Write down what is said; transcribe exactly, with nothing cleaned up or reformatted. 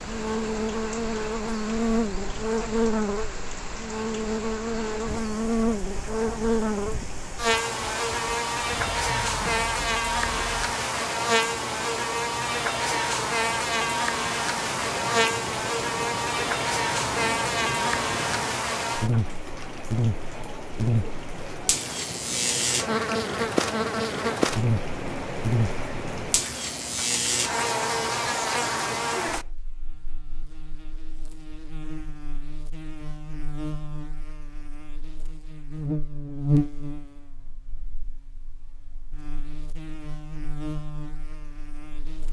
(no speech)